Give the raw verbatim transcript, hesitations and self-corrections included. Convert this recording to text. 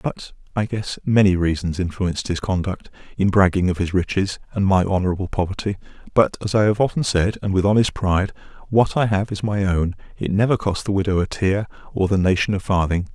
But I guess many reasons influenced his conduct in bragging of his riches and my honourable poverty. But, as I have often said, and with honest pride, what I have is my own. It never cost the widow a tear, or the nation a farthing.